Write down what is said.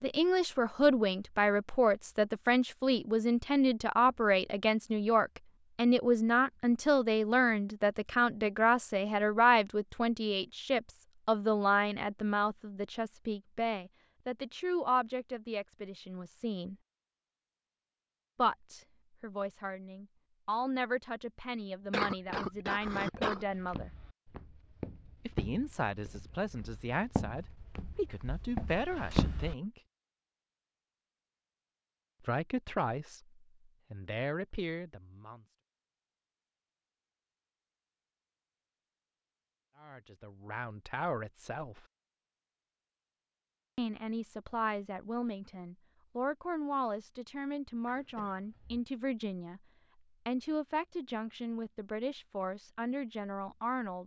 The English were hoodwinked by reports that the French fleet was intended to operate against New York, and it was not until they learned that the Count de Grasse had arrived with 28 ships of the line at the mouth of the Chesapeake Bay that the true object of the expedition was seen. "But," her voice hardening, "I'll never touch a penny of the money that was denied my poor dead mother." "If the inside is as pleasant as the outside, we could not do better, I should think." Strike it thrice, and there appeared the monster, large as the Round Tower itself. Any supplies at Wilmington, Lord Cornwallis determined to march on into Virginia, and to effect a junction with the British force under General Arnold